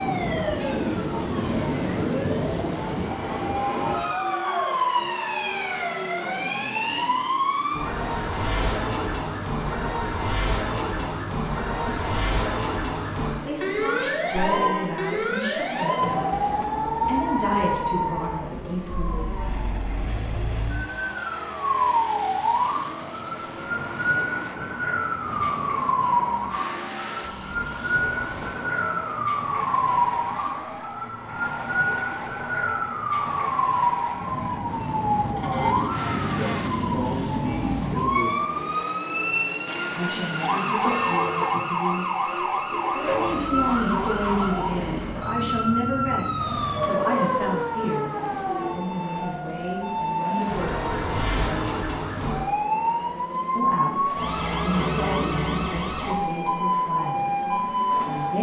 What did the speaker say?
They splashed dreadfully about and shook themselves, and then dived to the bottom of the deep pool. I shall never rest till I have found fear. Only know his way and run the doorstep. Go out and set and his way to the fire.